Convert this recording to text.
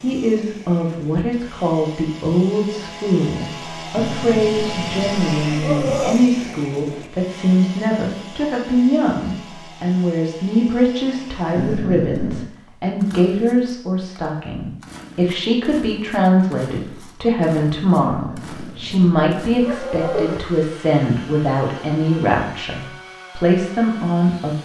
He is of what is called the old school, a phrase generally means any school that seems never to have been young, and wears knee breeches tied with ribbons, and gaiters or stockings. If she could be translated to heaven tomorrow, she might be expected to ascend without any rapture. Place them on a